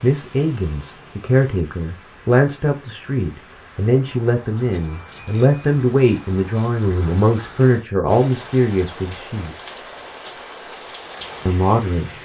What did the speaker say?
Miss Agins, the caretaker, glanced up the street, and then she let them in, and left them to wait in the drawing-room amongst furniture all mysterious with sheets and moderate.